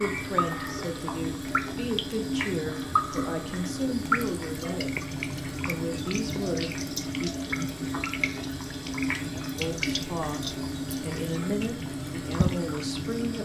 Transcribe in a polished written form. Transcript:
Good friend said to you, "Be of good cheer, for I can soon heal your leg." And with these words, he pulled his paw, and in a minute the animal was springing